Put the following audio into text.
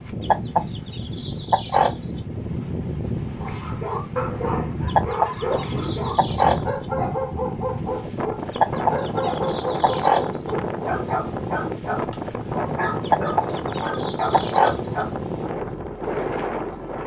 (no speech)